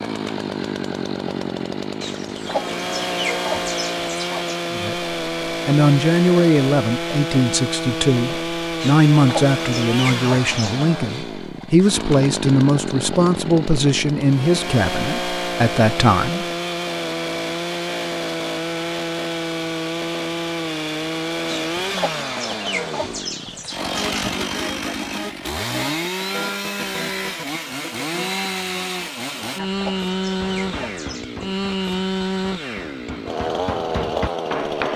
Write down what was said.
And on January 11, 1862, 9 months after the inauguration of Lincoln, he was placed in the most responsible position in his cabinet at that time.